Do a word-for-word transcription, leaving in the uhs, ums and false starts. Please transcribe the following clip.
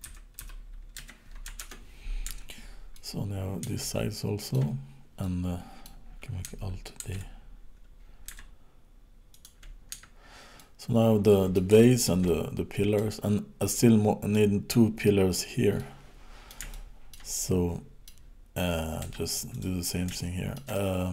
So now this size also, and uh, can make Alt D. So now the the base and the the pillars, and I still more need two pillars here. So uh, just do the same thing here. Uh,